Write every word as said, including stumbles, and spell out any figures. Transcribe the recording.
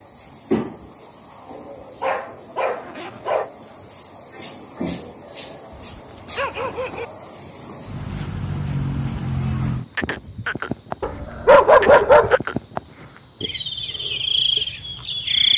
(no speech)